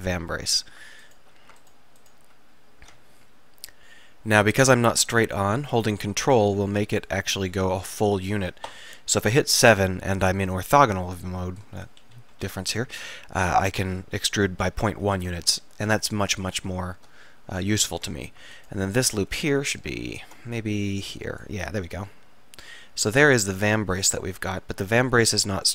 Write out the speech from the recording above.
Vambrace. Now because I'm not straight on, holding Control will make it actually go a full unit. So if I hit 7 and I'm in orthogonal mode, difference here, I can extrude by 0.1 units, and that's much more useful to me. And then this loop here should be maybe here. Yeah, there we go. So there is the Vambrace that we've got, but the Vambrace is not